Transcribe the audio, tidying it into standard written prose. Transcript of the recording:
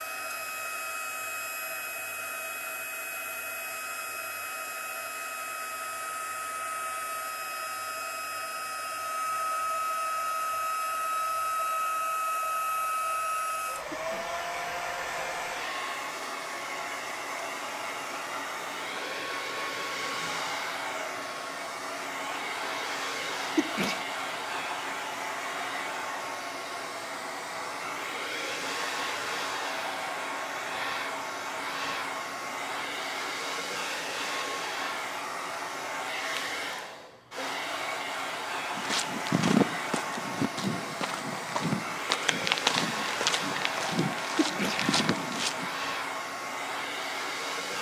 (no speech)